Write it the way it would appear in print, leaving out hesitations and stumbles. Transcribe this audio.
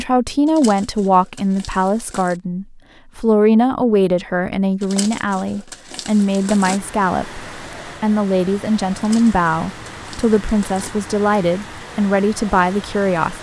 Troutina went to walk in the palace garden. Florina awaited her in a green alley, and made the mice gallop, and the ladies and gentlemen bow, till the princess was delighted, and ready to buy the curiosity.